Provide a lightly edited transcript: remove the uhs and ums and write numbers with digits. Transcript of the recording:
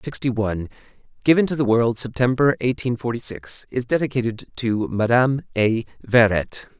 61, given to the world September 1846, is dedicated to Madame A. Verret.